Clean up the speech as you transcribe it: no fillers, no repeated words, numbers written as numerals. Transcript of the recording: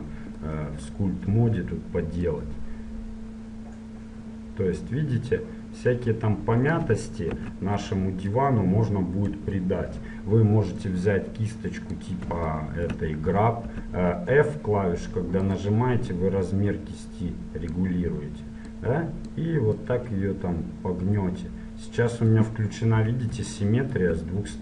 в скульпт-моде тут поделать. То есть, видите, всякие там помятости нашему дивану можно будет придать. Вы можете взять кисточку типа этой Grab, F клавиш, когда нажимаете, вы размер кисти регулируете. Да? И вот так ее там погнете. Сейчас у меня включена, видите, симметрия с двух сторон.